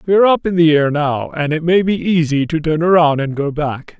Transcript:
We're up in the air now, and it may be easy to turn around and go back.